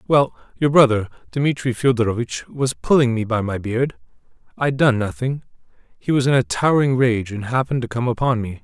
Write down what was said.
Well, your brother, Dmitri Fyodorovich, was pulling me by my beard. I'd done nothing. He was in a towering rage and happened to come upon me.